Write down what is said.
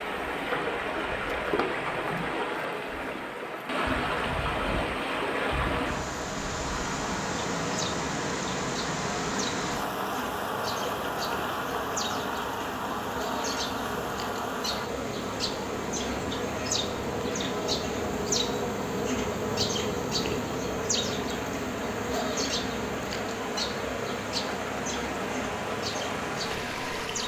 (no speech)